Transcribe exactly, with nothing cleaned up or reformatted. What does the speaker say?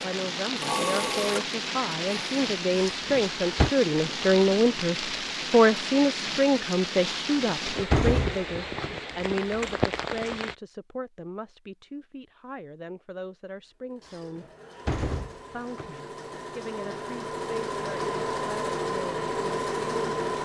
By November, they are foraged high and seem to gain strength and sturdiness during the winter, for as soon as spring comes they shoot up with great vigor, and we know that the clay used to support them must be two feet higher than for those that are spring-sown. Fountain, giving it a free space where it can